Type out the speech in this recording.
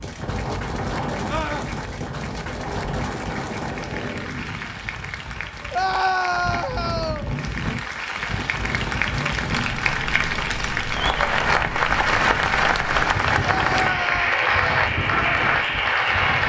(no speech)